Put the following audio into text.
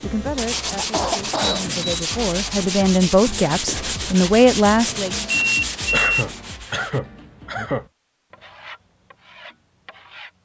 The Confederates, after the first the day before, had abandoned both gaps, and the way at last lay...